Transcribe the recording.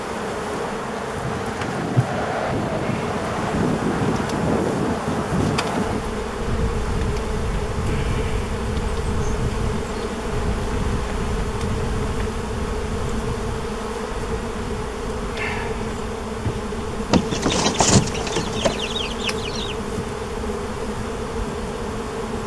(no speech)